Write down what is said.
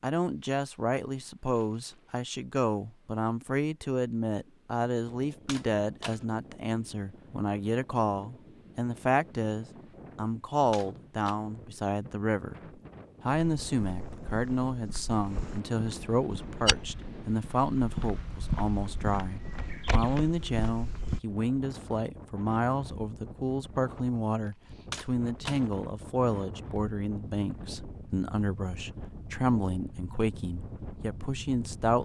I don't just rightly suppose I should go, but I'm free to admit I'd as lief be dead as not to answer when I get a call. And the fact is, I'm called down beside the river. High in the sumac, the cardinal had sung until his throat was parched, and the fountain of hope was almost dry. Following the channel, he winged his flight for miles over the cool sparkling water between the tangle of foliage bordering the banks and underbrush, trembling and quaking, yet pushing stoutly